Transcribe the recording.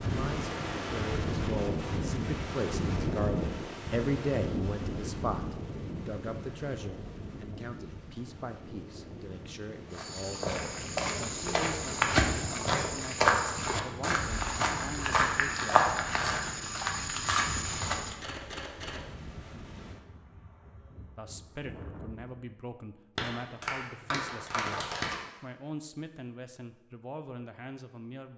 Mine's area was called the Secret Place Next Garland. Every day we went to the spot, dug up the treasure, and counted it piece by piece to make sure it was all there. That's really special. It makes sense. But one thing I find really cool here the spirit could never be broken, no matter how defenseless we were. My own Smith & Wesson revolver in the hands of a mere